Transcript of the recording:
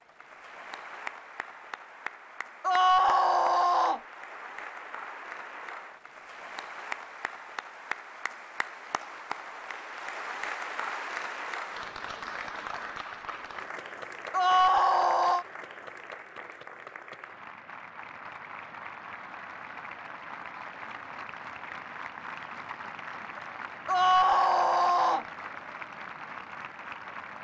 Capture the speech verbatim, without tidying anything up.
Oh! Oh! Oh!